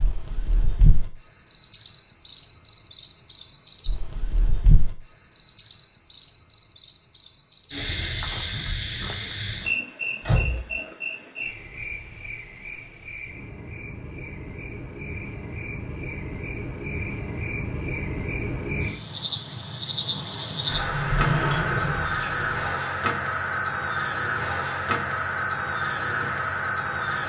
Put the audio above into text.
(no speech)